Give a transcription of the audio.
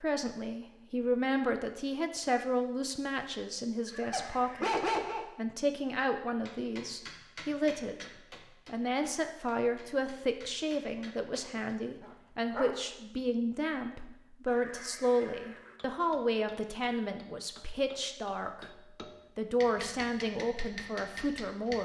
Presently, he remembered that he had several loose matches in his vest pocket, and taking out one of these, he lit it, and then set fire to a thick shaving that was handy, and which, being damp, burnt slowly. The hallway of the tenement was pitch dark, the door standing open for a foot or more.